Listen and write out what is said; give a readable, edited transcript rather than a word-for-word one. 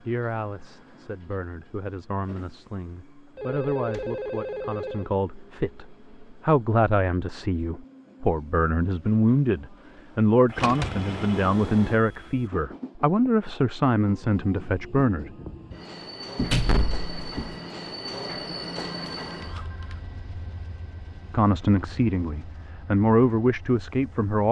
"Dear Alice," said Bernard, who had his arm in a sling, but otherwise looked what Conniston called fit. "How glad I am to see you. Poor Bernard has been wounded, and Lord Conniston has been down with enteric fever. I wonder if Sir Simon sent him to fetch Bernard." Conniston exceedingly, and moreover wished to escape from her